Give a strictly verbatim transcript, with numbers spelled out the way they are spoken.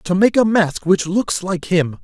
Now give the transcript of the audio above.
to make a mask which looks like him.